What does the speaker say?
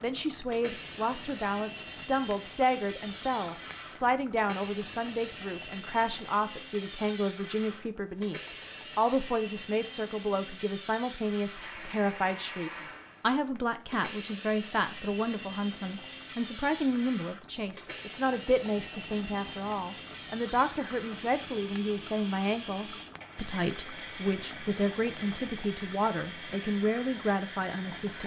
Then she swayed, lost her balance, stumbled, staggered, and fell, sliding down over the sun-baked roof and crashing off it through the tangle of Virginia creeper beneath, all before the dismayed circle below could give a simultaneous, terrified shriek. I have a black cat which is very fat but a wonderful huntsman, and surprisingly nimble at the chase. It's not a bit nice to faint after all, and the doctor hurt me dreadfully when he was setting my ankle. Appetite, which, with their great antipathy to water, they can rarely gratify unassisted.